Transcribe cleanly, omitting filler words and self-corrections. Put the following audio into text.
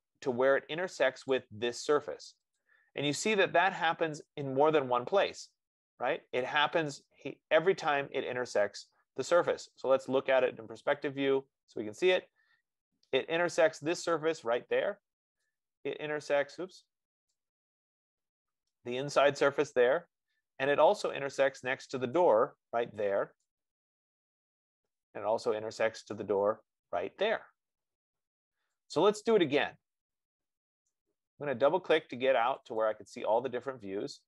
to where it intersects with this surface. And you see that that happens in more than one place, right? It happens every time it intersects the surface. So let's look at it in perspective view so we can see it. It intersects this surface right there. It intersects, the inside surface there. And it also intersects next to the door right there. And it also intersects to the door right there. So let's do it again. I'm going to double click to get out to where I can see all the different views.